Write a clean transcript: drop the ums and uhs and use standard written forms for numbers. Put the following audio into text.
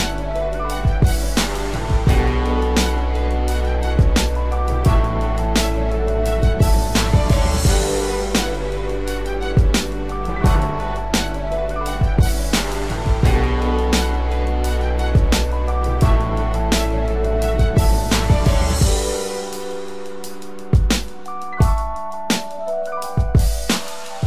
(no speech)